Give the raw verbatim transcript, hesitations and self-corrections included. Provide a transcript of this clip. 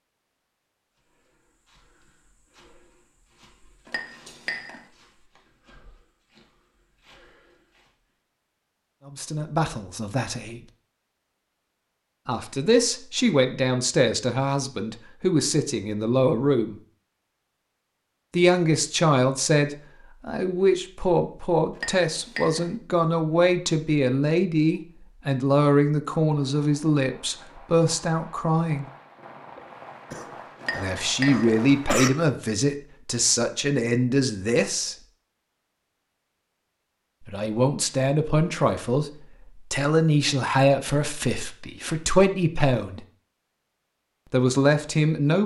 Obstinate battles of that age. After this, she went downstairs to her husband, who was sitting in the lower room. The youngest child said, "I wish poor, poor Tess wasn't gone away to be a lady," and lowering the corners of his lips, burst out crying. And have she really paid him a visit to such an end as this? But I won't stand upon trifles. Tell her he shall hae it for fifty, for twenty pound. There was left him no